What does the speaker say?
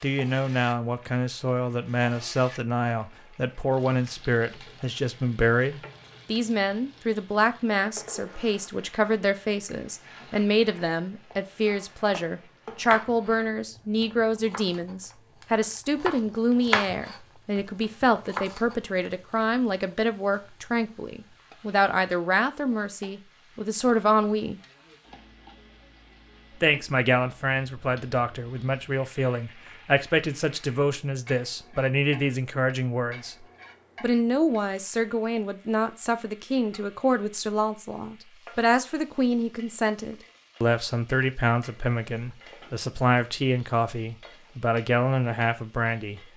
Do you know now in what kind of soil that man of self-denial, that poor one in spirit, has just been buried?" These men, through the black masks or paste which covered their faces, and made of them, at Fear's pleasure, charcoal burners, negroes, or demons, had a stupid and gloomy air, and it could be felt that they perpetrated a crime like a bit of work tranquilly, without either wrath or mercy, with a sort of ennui. "Thanks, my gallant friends," replied the doctor, with much real feeling. "I expected such devotion as this, but I needed these encouraging words." But in no wise Sir Gawain would not suffer the king to accord with Sir Launcelot. But as for the queen, he consented. Left some 30 pounds of pemmican, a supply of tea and coffee, about 1.5 gallons of brandy,